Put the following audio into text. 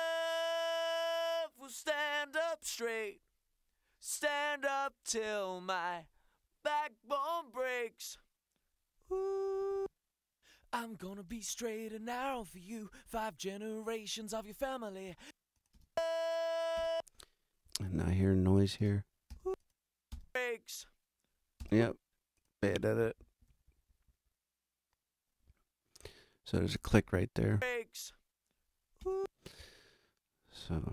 will stand up straight, stand up till my backbone breaks. Ooh. I'm gonna be straight and narrow for you, 5 generations of your family. And I hear noise here. Breaks. Yep, bad at it. So there's a click right there. Breaks. So